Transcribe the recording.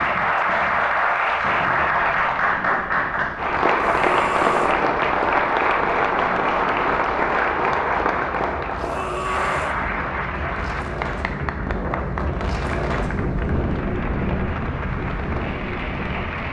(no speech)